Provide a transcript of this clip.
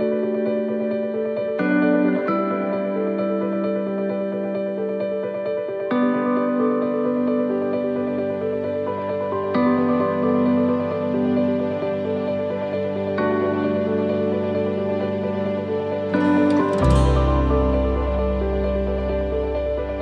(no speech)